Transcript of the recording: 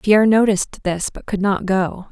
Pierre noticed this but could not go.